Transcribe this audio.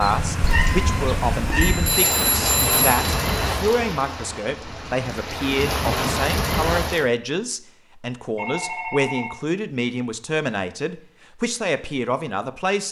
glass, which were of an even thickness, that, through a microscope, they have appeared of the same colour at their edges and corners where the included medium was terminated, which they appeared of in other places.